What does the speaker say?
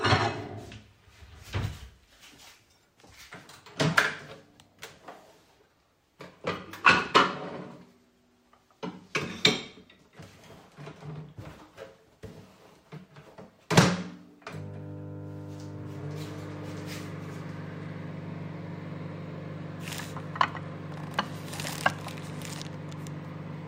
(no speech)